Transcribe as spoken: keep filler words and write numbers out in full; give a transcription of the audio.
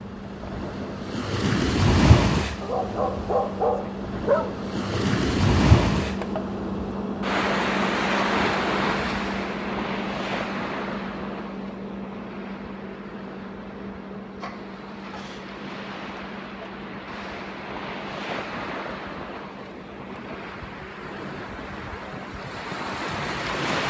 (no speech)